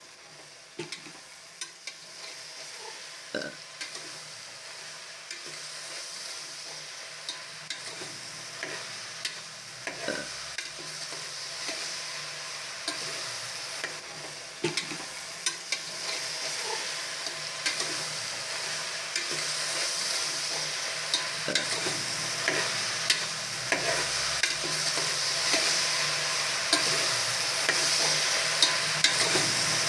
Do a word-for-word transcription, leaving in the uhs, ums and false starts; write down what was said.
Uh.